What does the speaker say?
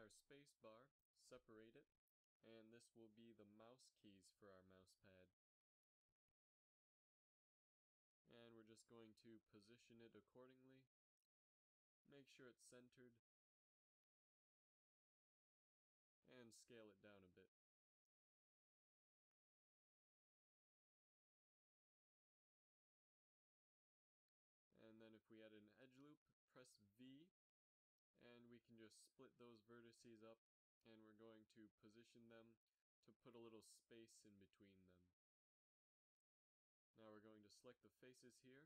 our space bar, separate it, and this will be the mouse keys for our mouse pad. And we're just going to position it accordingly. Make sure it's centered. And scale it down a bit. And then if we add an edge loop, press V, and we can just split those vertices up, and we're going to position them to put a little space in between them. Now we're going to select the faces here,